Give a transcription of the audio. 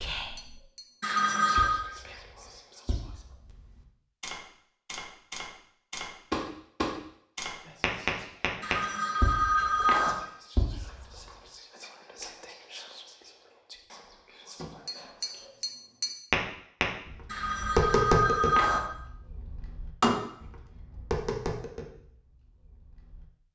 (no speech)